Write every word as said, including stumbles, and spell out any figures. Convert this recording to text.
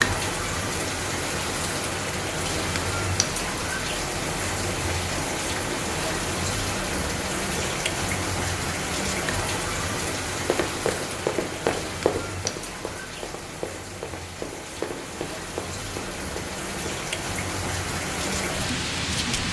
(no speech)